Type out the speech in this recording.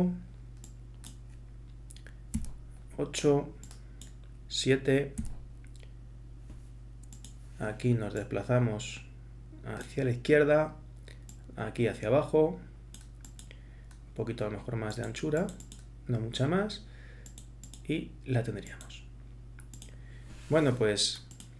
8, 7. Aquí nos desplazamos hacia la izquierda, aquí hacia abajo, un poquito a lo mejor más de anchura, no mucha más, y la tendríamos. Bueno, pues